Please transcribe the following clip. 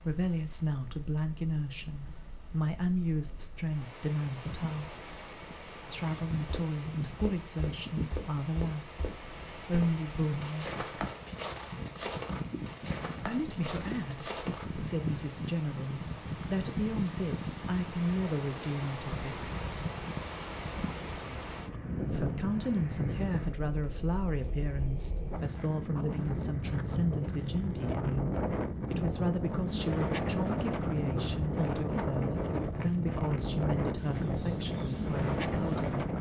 rebellious now to blank inertia, my unused strength demands a task. Travel and toil and full exertion are the last, only boons. Permit me to add, said Mrs. General, that beyond this I can never resume the topic. Her countenance and hair had rather a flowery appearance, as though from living in some transcendently genteel mood. It was rather because she was a chalky creation altogether, than because she mended her complexion with mild powder.